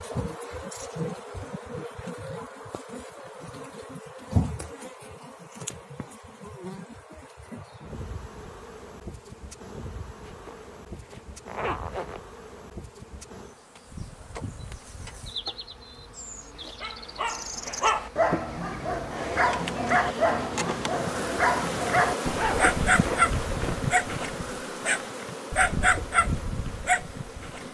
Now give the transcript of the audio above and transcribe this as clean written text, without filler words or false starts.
(no speech)